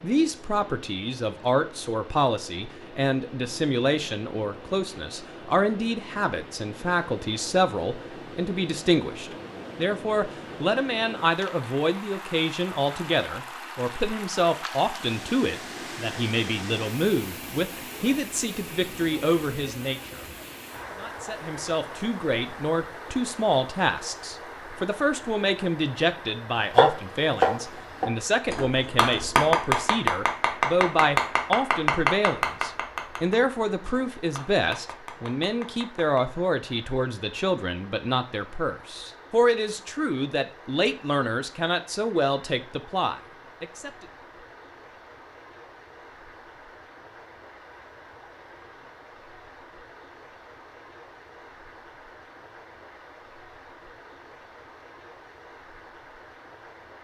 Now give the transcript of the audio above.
These properties of arts or policy, and dissimulation or closeness, are indeed habits and faculties several, and to be distinguished. Therefore, let a man either avoid the occasion altogether, or put himself often to it, that he may be little moved with it. He that seeketh victory over his nature, not set himself too great nor too small tasks. For the first will make him dejected by often failings, and the second will make him a small proceeder, though by often prevailings. And therefore the proof is best, when men keep their authority towards the children, but not their purse. For it is true that late learners cannot so well take the ply, except